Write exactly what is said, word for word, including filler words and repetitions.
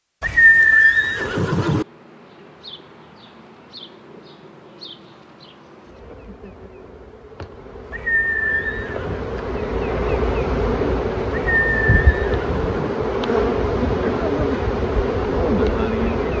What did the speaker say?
(no speech)